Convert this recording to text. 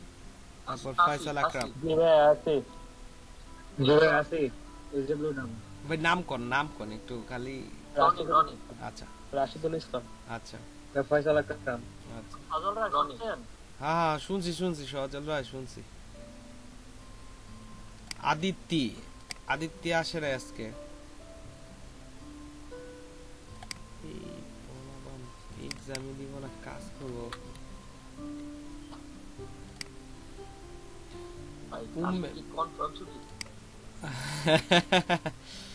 फैसल अकरम जी भाई आसी এই যে ব্লু নাম ভাই নাম কোন একটু খালি আচ্ছা রাশিদুল ইসলাম আচ্ছা ফয়সাল আকরাম আচ্ছা সজল রায় শুনছেন হ্যাঁ শুনছি সজল রায় শুনছি আদিত্য আসে রে আজকে এই পড়াবাম এক্সাম দিব না কাজ করব ভাই কি কনফার্ম ছুটি